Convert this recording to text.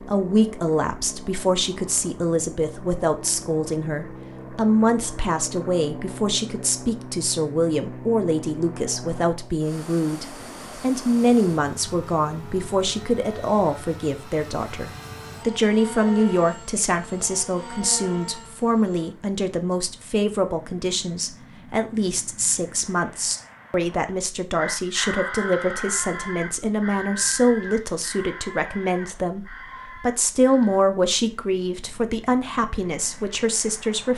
A week elapsed before she could see Elizabeth without scolding her. A month passed away before she could speak to Sir William or Lady Lucas without being rude. And many months were gone before she could at all forgive their daughter. The journey from New York to San Francisco consumed, formerly under the most favorable conditions, at least 6 months. That Mr. Darcy should have delivered his sentiments in a manner so little suited to recommend them. But still more was she grieved for the unhappiness which her sisters were